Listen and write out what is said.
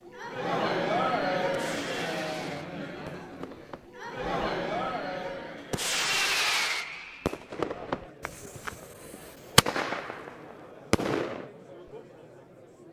(no speech)